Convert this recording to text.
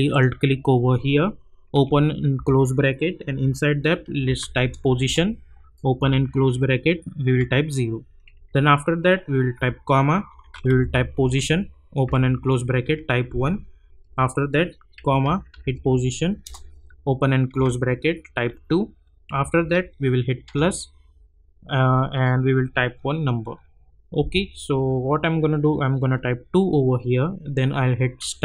Alt click over here, open and close bracket, and inside that let's type position, open and close bracket, we will type 0. Then after that we will type comma, we will type position, open and close bracket, type 1. After that comma, hit position, open and close bracket, type 2. After that we will hit plus and we will type one number. Okay, so what I'm gonna do, I'm gonna type 2 over here, then I'll hit start.